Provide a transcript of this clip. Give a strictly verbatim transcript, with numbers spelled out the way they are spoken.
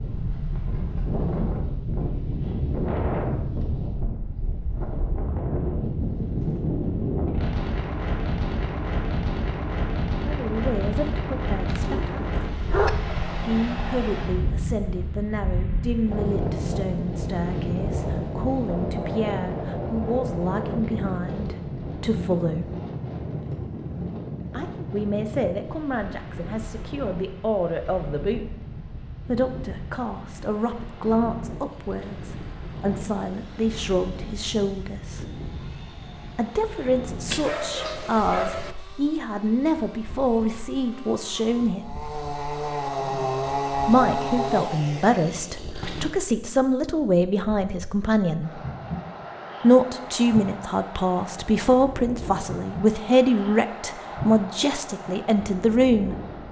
He hurriedly ascended the narrow, dimly lit stone staircase, calling to Pierre, who was lagging behind, to follow. I think we may say that Comrade Jackson has secured the Order of the Boot. The doctor cast a rapid glance upwards and silently shrugged his shoulders. A deference such as he had never before received was shown him. Mike, who felt embarrassed, took a seat some little way behind his companion. Not two minutes had passed before Prince Vasily, with head erect, majestically entered the room.